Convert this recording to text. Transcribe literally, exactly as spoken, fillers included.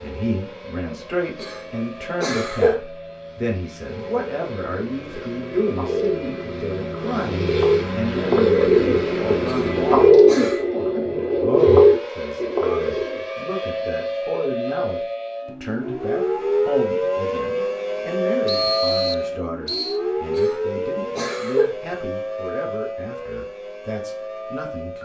And he ran straight and turned the tap. Then he said, "Whatever are you three doing sitting there crying and letting your pail run all over the floor?" "Oh," says the father, "look at that horrid mallet." Turned back home again and married the farmer's daughter. And if they didn't live happy forever after, that's nothing to